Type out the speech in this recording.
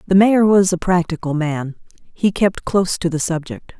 The mayor was a practical man. He kept close to the subject.